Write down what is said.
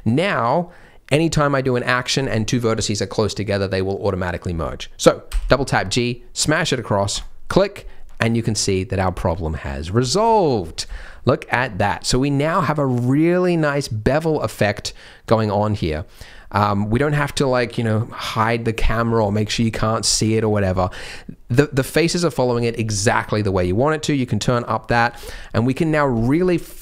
Now, anytime I do an action and two vertices are close together, they will automatically merge. So double tap G, smash it across, click, and you can see that our problem has resolved. Look at that. So we now have a really nice bevel effect going on here. We don't have to hide the camera or make sure you can't see it or whatever. The faces are following it exactly the way you want it to. You can turn up that, and we can now really